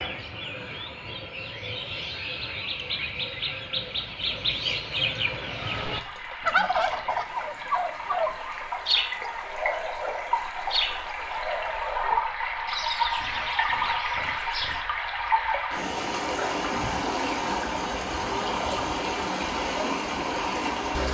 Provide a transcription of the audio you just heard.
(no speech)